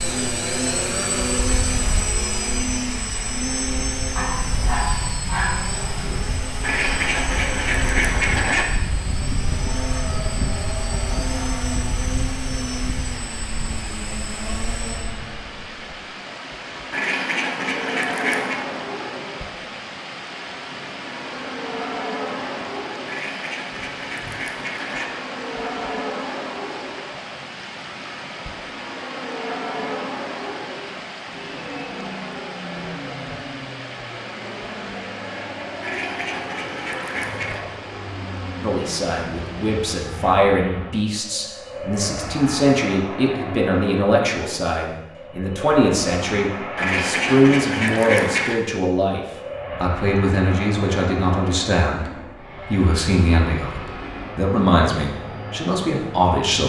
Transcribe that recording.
Side with whips and fire and beasts. In the 16th century, it had been on the intellectual side. In the 20th century, on the springs of moral and spiritual life. I played with energies which I did not understand. You have seen the ending of it. That reminds me, she must be an oddish